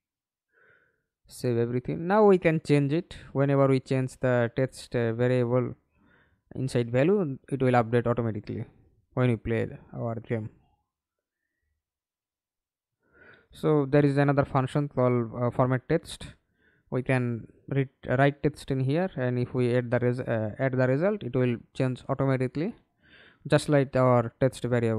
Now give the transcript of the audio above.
save everything. Now we can change it. Whenever we change the text variable inside value, it will update automatically when we play our game. So there is another function called format text. We can write text in here, and if we add the result, it will change automatically, just like our text variable.